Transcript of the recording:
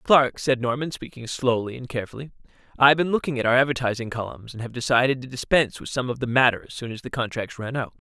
"Clark," said Norman, speaking slowly and carefully, "I've been looking at our advertising columns and have decided to dispense with some of the matter as soon as the contracts ran out.